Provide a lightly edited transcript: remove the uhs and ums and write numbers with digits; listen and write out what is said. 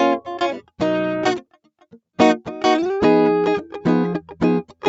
(no speech)